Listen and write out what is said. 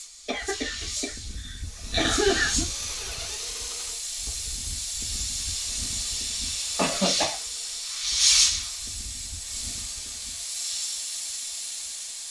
(no speech)